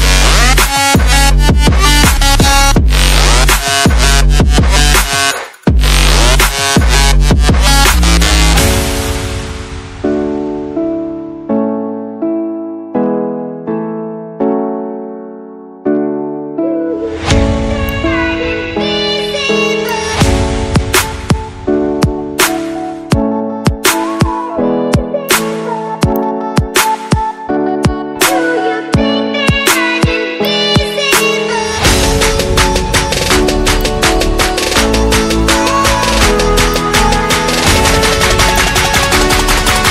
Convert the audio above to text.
(no speech)